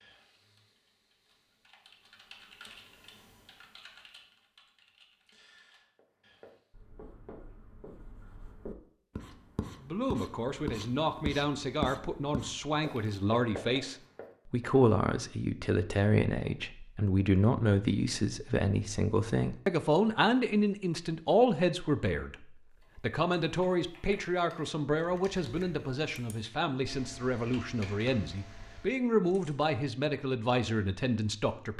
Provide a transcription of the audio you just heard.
Bloom, of course, with his knock-me-down cigar, putting on swank with his lardy face. We call ours a utilitarian age, and we do not know the uses of any single thing. Megaphone, and in an instant all heads were bared. The commendatore's patriarchal sombrero, which has been in the possession of his family since the revolution of Rienzi, being removed by his medical advisor in attendance, Dr.